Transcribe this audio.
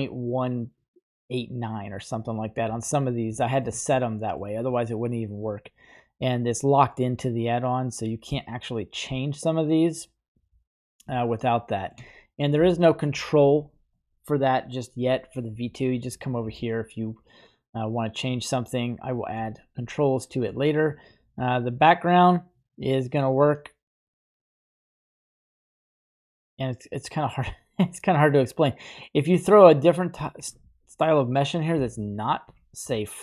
0.189 or something like that. On some of these, I had to set them that way, otherwise it wouldn't even work. And it's locked into the add-on, so you can't actually change some of these without that. And there is no control for that just yet for the V2. You just come over here if you want to change something. I will add controls to it later. The background is going to work, and it's kind of hard. It's kind of hard to explain. If you throw a different style of mesh in here that's not, say,